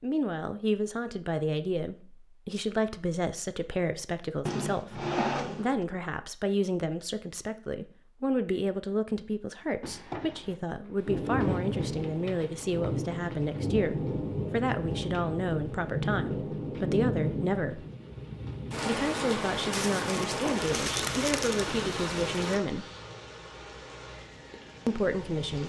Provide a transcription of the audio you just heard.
Meanwhile, he was haunted by the idea. He should like to possess such a pair of spectacles himself. Then, perhaps, by using them circumspectly, one would be able to look into people's hearts, which, he thought, would be far more interesting than merely to see what was to happen next year, for that we should all know in proper time, but the other, never. He casually thought she did not understand Danish, and therefore repeated his wish in German. Important commission.